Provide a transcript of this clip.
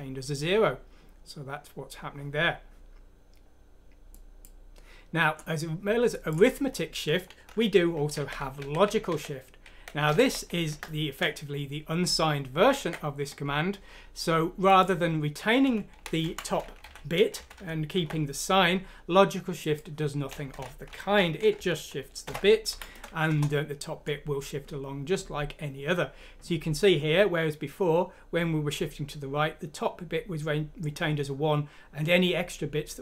obtained as a 0. So that's what's happening there. Now, as well as arithmetic shift, we do also have logical shift. Now this is effectively the unsigned version of this command. So rather than retaining the top bit and keeping the sign, logical shift does nothing of the kind. It just shifts the bits, and the top bit will shift along just like any other. So you can see here, whereas before when we were shifting to the right, the top bit was retained as a 1, and any extra bits that